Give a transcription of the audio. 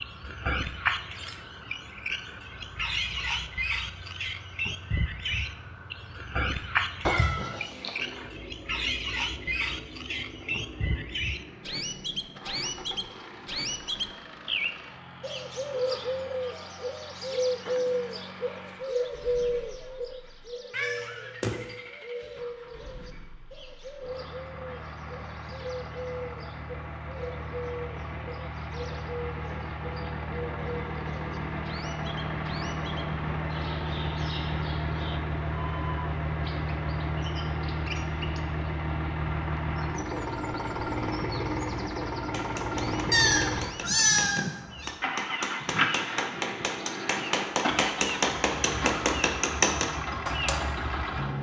(no speech)